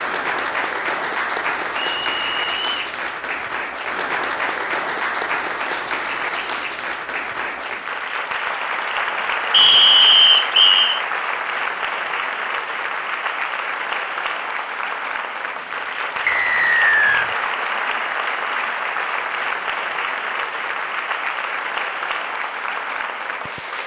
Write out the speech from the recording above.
(no speech)